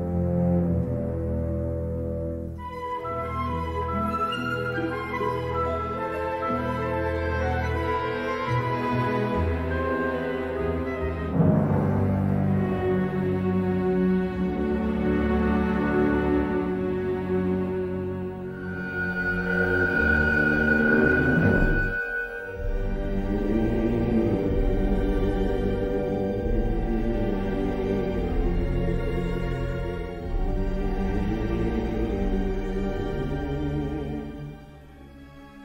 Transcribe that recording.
(no speech)